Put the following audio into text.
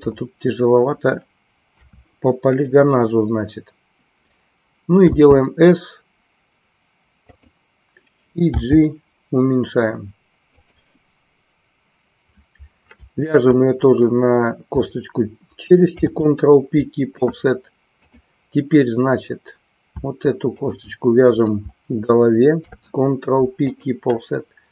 что-то тут тяжеловато по полигонажу, значит. Ну и делаем S и G уменьшаем. Вяжем ее тоже на косточку челюсти, Ctrl-P, Keep Offset. Теперь, значит, вот эту косточку вяжем к голове, Ctrl-P, Keep Offset.